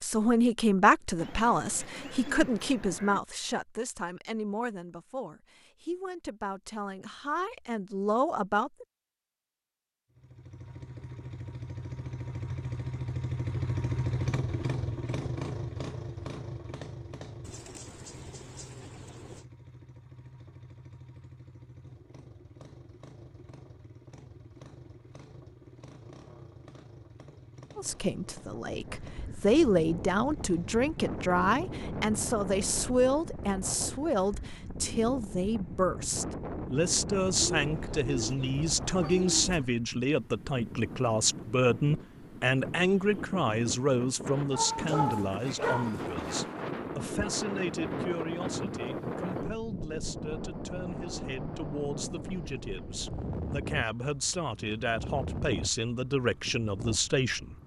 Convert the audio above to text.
So when he came back to the palace, he couldn't keep his mouth shut this time any more than before. He went about telling high and low about the came to the lake. They lay down to drink it dry, and so they swilled and swilled till they burst. Lester sank to his knees, tugging savagely at the tightly clasped burden, and angry cries rose from the scandalized onlookers. A fascinated curiosity compelled Lester to turn his head towards the fugitives. The cab had started at hot pace in the direction of the station.